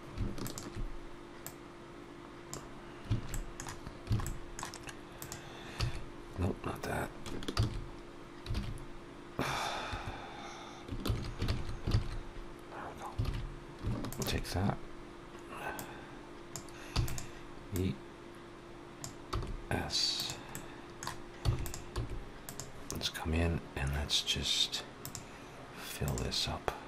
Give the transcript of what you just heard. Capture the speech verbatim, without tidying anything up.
Nope, not that. There we go. Take that. E S. Let's come in and let's just fill this up.